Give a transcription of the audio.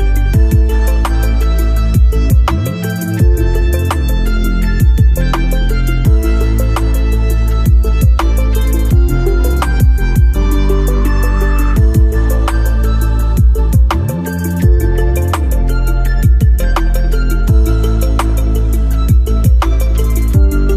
(no speech)